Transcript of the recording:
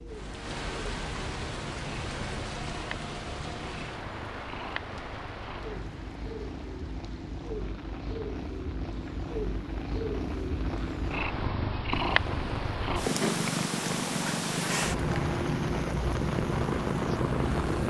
(no speech)